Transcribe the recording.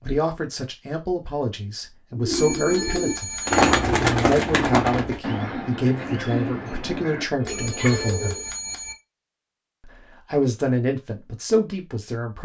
but he offered such ample apologies, and was so very penitent, that when Ned would not want the key, he gave the driver a particular charge to be careful of him. I was then an infant, but so deep was their impression